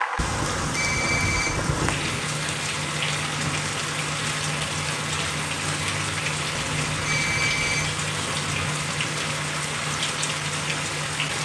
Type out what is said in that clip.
(no speech)